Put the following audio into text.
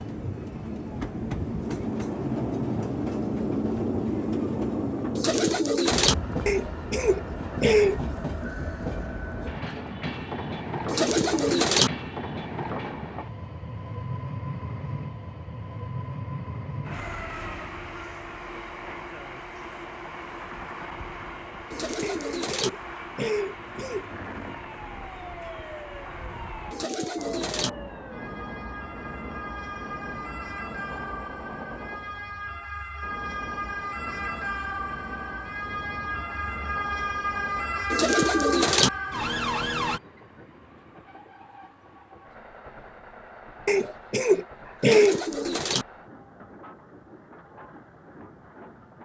(no speech)